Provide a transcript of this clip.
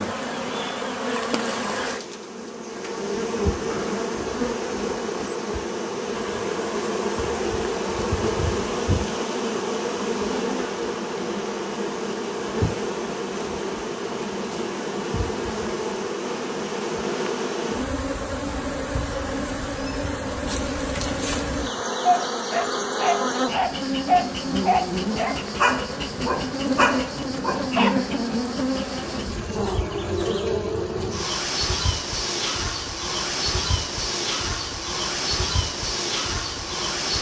(no speech)